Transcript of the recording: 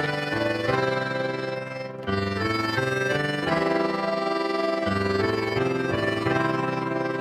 (no speech)